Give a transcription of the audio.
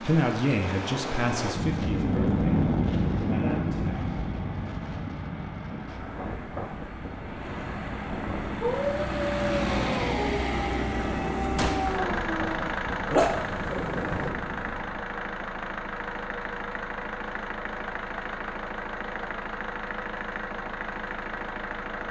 Thénardier had just passed his 50th birthday at that time.